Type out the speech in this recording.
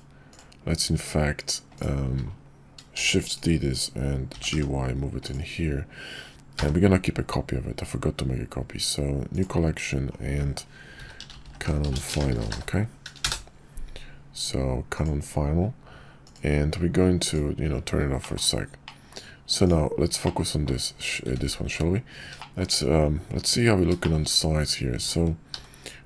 let's in fact Shift D this and GY move it in here. And we're gonna keep a copy of it. I forgot to make a copy. So new collection and Canon final, okay? So Canon final, and we're going to, you know, turn it off for a sec. So now let's focus on this one, shall we? Let's see how we're looking on size here. So